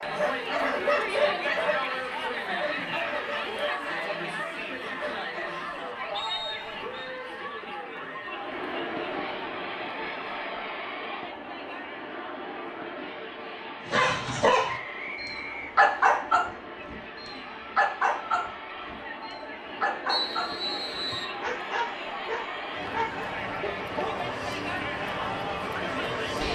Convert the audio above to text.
(no speech)